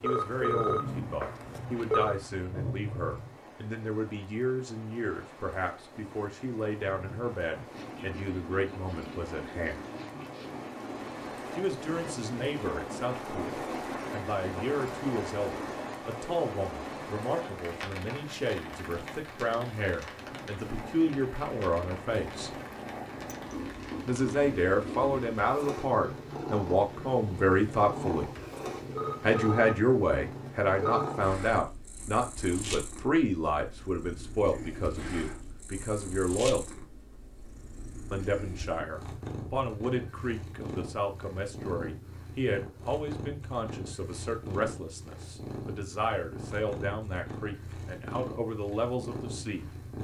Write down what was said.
He was very old, he thought. He would die soon and leave her, and then there would be years and years, perhaps, before she lay down in her bed and knew the great moment was at hand. He was Durance's neighbor at Southport, and by a year or two his elder, a tall woman, remarkable for the many shades of her thick brown hair and the peculiar pallor on her face. Mrs. Adair followed him out of the park and walked home very thoughtfully. Had you had your way, had I not found out, not 2, but 3 lives would have been spoilt because of you, because of your loyalty. In Devonshire, upon a wooded creek of the Salcombe estuary, he had always been conscious of a certain restlessness, a desire to sail down that creek and out over the levels of the sea,